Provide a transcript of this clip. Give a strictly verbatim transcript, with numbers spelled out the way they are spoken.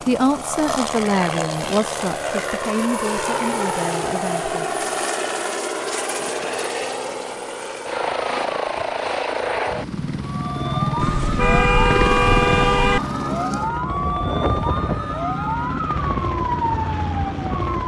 The answer of Valerian was such as became the daughter and widow of Empress.